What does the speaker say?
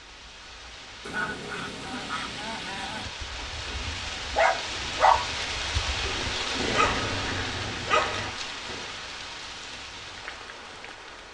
(no speech)